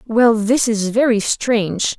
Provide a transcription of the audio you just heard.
Well, this is very strange.